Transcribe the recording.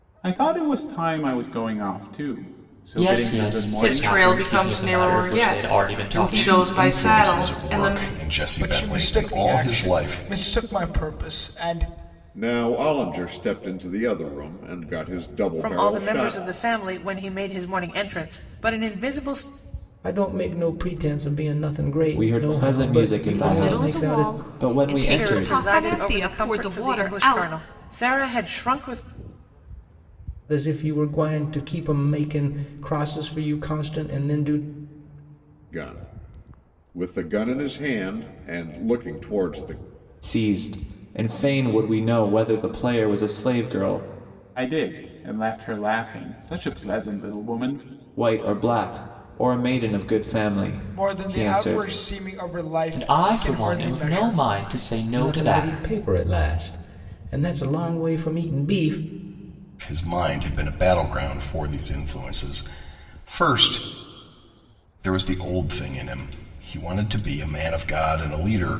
I thought it was time I was going off too. So yes. His trail becomes narrower yet. He goes by saddle, and then... Jesse Bentley spent all his life. Mistook my purpose, and... Now Ollinger stepped into the other room and got his double-barrel shot. From all the members of the family when he made his morning entrance, but an invisible... I don't make no pretense of being nothing great. We heard pleasant music in the middle of the wall, but when we entered... Papanthea poured the water out. Sarah had shrunk with... As if you were going to keep them making crosses for you constant and then do... Gun. With the gun in his hand and looking towards the... Seized. And fain would we know whether the player was a slave girl. I did, and left her laughing. Such a pleasant little woman. White or black, or a maiden of good family. More than the outward seeming of her life. And I, for one, have no mind to say no to that. Eat paper at last, and that's a long way from eating beef. His mind had been a battleground for these influences. First, there was the old thing in him. He wanted to be a man of God and a leader,